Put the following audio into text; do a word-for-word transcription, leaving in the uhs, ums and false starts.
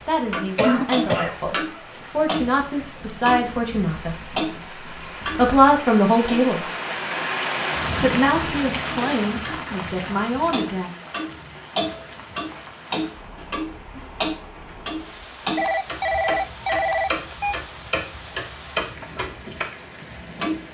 That is new and delightful. Fortunatus beside Fortunata. Applause from the whole table. But now he is slain, I get my own again.